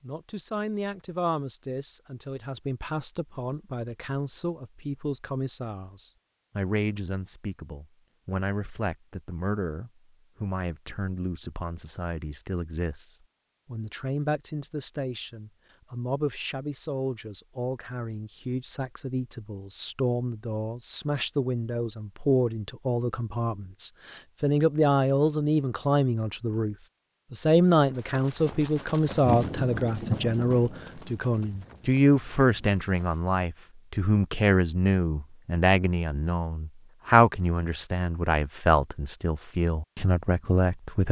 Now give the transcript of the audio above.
not to sign the Act of Armistice until it has been passed upon by the Council of People's Commissars. My rage is unspeakable when I reflect that the murderer whom I have turned loose upon society still exists. When the train backed into the station, a mob of shabby soldiers, all carrying huge sacks of eatables, stormed the doors, smashed the windows, and poured into all the compartments, filling up the aisles and even climbing onto the roof. The same night, the Council of People's Commissars telegraphed to General Dukhonin. To you first entering on life, to whom care is new and agony unknown, how can you understand what I have felt and still feel, cannot recollect without